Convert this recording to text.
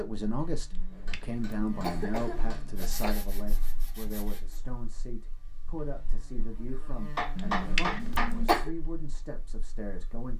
It was in August. We came down by a narrow path to the side of a lake where there was a stone seat put up to see the view from, and in front was 3 wooden steps of stairs going